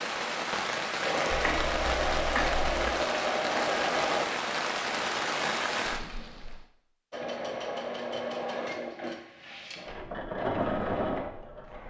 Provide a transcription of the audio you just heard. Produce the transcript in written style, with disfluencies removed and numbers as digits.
(no speech)